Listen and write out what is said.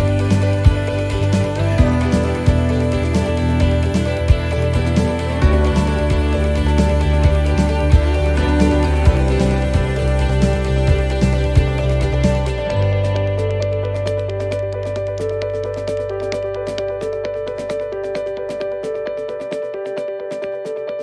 (no speech)